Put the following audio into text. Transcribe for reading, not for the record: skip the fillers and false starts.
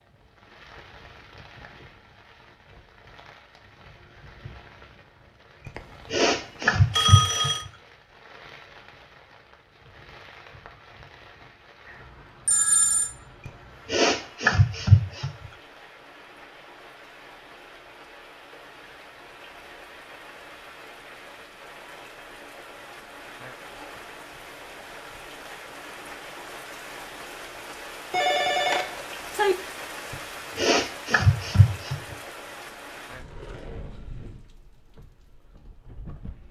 (no speech)